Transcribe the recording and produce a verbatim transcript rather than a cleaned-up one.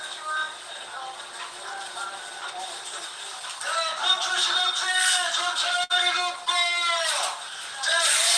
(no speech)